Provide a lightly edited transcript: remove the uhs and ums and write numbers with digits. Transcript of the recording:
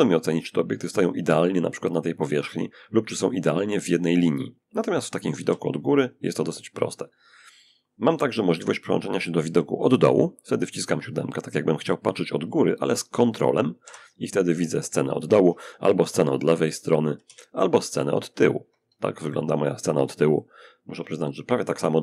Trudno mi ocenić, czy te obiekty stoją idealnie na przykład na tej powierzchni lub czy są idealnie w jednej linii. Natomiast w takim widoku od góry jest to dosyć proste. Mam także możliwość przełączenia się do widoku od dołu. Wtedy wciskam 7, tak jakbym chciał patrzeć od góry, ale z kontrolem. I wtedy widzę scenę od dołu, albo scenę od lewej strony, albo scenę od tyłu. Tak wygląda moja scena od tyłu. Muszę przyznać, że prawie tak samo